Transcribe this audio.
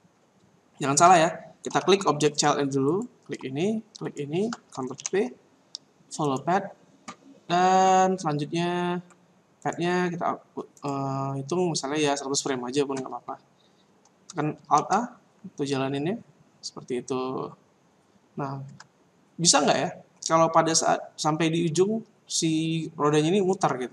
Jangan salah ya, kita klik objek child ini dulu, klik ini, Ctrl P, follow path, dan selanjutnya path-nya kita hitung misalnya ya 100 frame aja pun nggak apa-apa. Tekan Alt A untuk jalaninnya seperti itu. Nah, bisa nggak ya kalau pada saat sampai di ujung si rodanya ini mutar gitu?